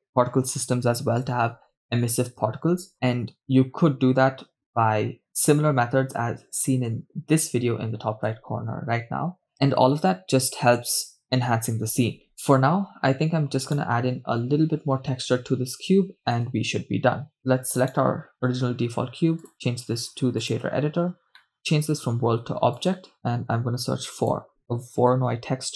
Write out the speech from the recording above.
particle systems as well to have emissive particles. And you could do that by similar methods as seen in this video in the top right corner right now. And all of that just helps enhancing the scene. For now, I think I'm just going to add in a little bit more texture to this cube and we should be done. Let's select our original default cube, change this to the shader editor, change this from world to object, and I'm going to search for a Voronoi texture.